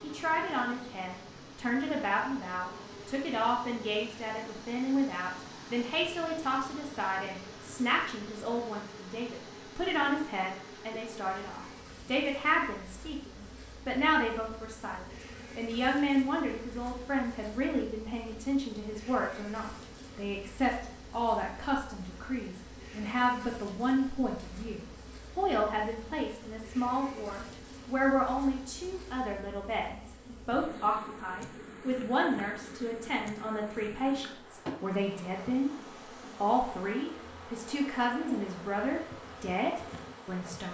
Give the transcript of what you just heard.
He tried it on his head, turned it about and about, took it off and gazed at it within and without, then hastily tossed it aside and, snatching his old one from David, put it on his head, and they started off. David had been speaking, but now they both were silent, and the young man wondered if his old friend had really been paying attention to his words or not. "They accept all that custom decrees, and have but the one point of view." Hoyle had been placed in a small ward where were only 2 other little beds, both occupied, with 1 nurse to attend on the 3 patients. Were they dead then? All 3? His 2 cousins and his brother? Dead? Brimstone